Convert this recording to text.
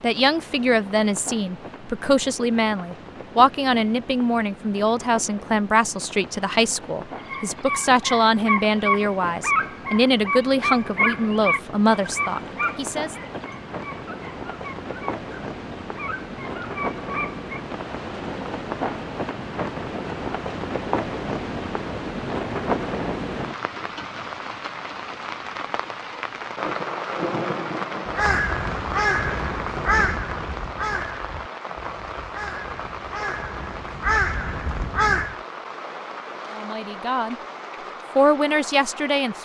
That young figure of then is seen, precociously manly, walking on a nipping morning from the old house in Clanbrassil Street to the high school, his book satchel on him bandolier-wise, and in it a goodly hunk of wheaten loaf, a mother's thought. He says... God. 4 winners yesterday and